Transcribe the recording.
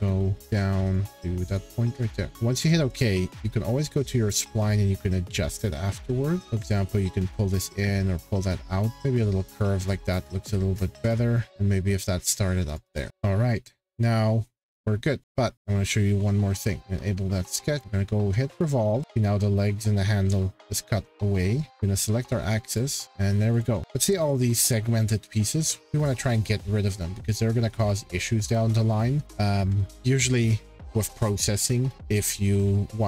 go down to that point right there. Once you hit OK, you can always go to your spline and you can adjust it afterward. For example, you can pull this in or pull that out. Maybe a little curve like that looks a little bit better. And maybe if that started up there. All right, now we're good. But I want to show you one more thing. Enable that sketch. I'm going to go hit revolve. See, now the legs and the handle is cut away. We're going to select our axis and there we go. But see all these segmented pieces? We want to try and get rid of them because they're going to cause issues down the line. Usually with processing, if you want